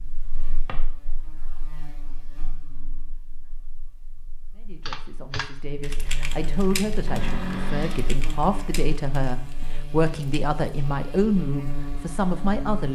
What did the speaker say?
Many addresses on Mrs. Davis. I told her that I should prefer giving half the day to her, working the other in my own room for some of my other